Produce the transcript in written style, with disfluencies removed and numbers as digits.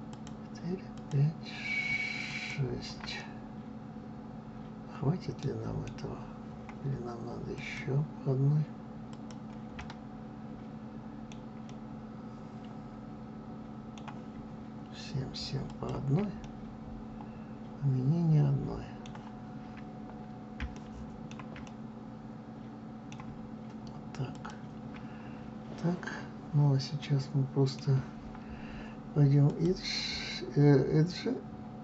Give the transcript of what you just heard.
4, 5, 6. Хватит ли нам этого? Или нам надо еще по одной? Всем по одной, а мне ни одной. Так, ну а сейчас мы просто пойдем Edge